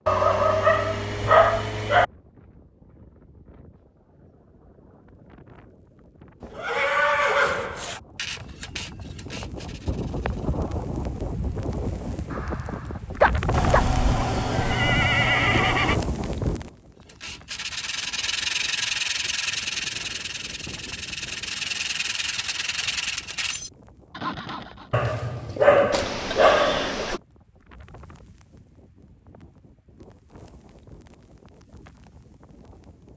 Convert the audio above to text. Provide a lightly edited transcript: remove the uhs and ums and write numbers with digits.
(no speech)